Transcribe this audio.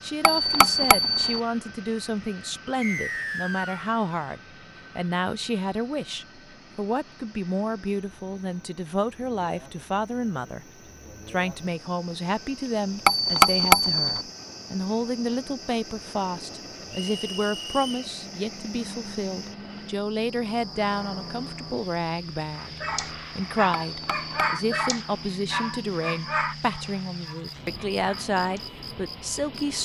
She'd often said she wanted to do something splendid, no matter how hard, and now she had her wish. For what could be more beautiful than to devote her life to father and mother, trying to make home as happy to them as they had to her, and holding the little paper fast, as if it were a promise yet to be fulfilled. Jo laid her head down on a comfortable rag bag and cried, as if in opposition to the rain pattering on the roof. Quickly outside, but silky